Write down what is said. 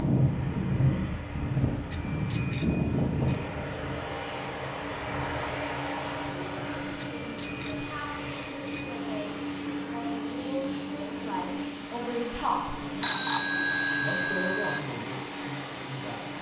Over the top. What's going on here? What's that?